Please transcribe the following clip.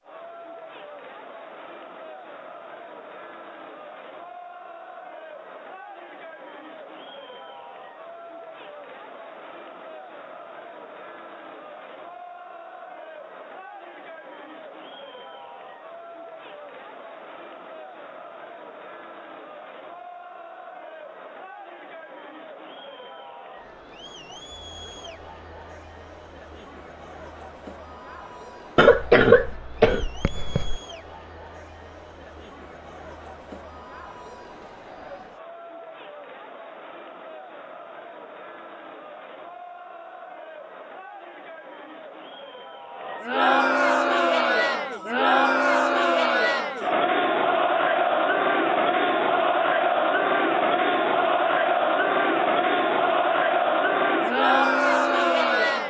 (no speech)